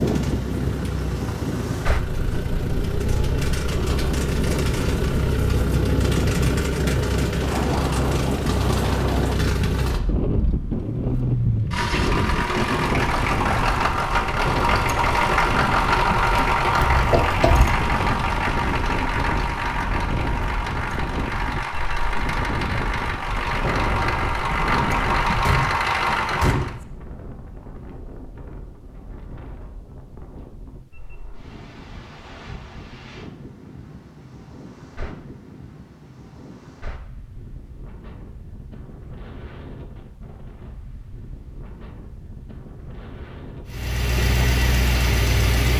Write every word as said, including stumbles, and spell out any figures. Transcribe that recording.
(no speech)